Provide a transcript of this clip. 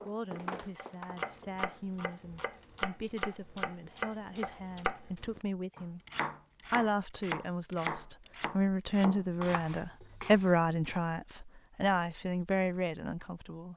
Gordon, with his sad, sad humanism and bitter disappointment, held out his hand and took me with him. I laughed too, and was lost, and we returned to the verandah, Everard in triumph, and I feeling very red and uncomfortable.